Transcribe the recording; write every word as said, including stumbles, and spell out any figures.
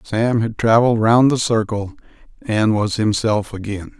Sam had traveled round the circle and was himself again.